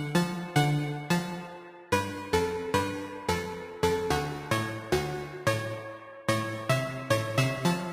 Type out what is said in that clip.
(no speech)